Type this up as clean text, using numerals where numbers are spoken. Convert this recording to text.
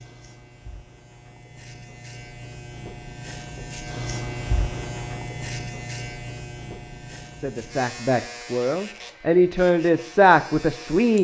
said the sack-backed squirrel, and he turned his sack with a squeak.